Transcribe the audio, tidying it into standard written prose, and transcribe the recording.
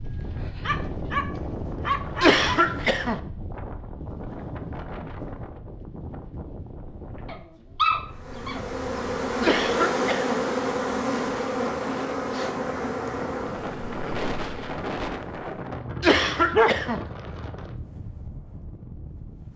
(no speech)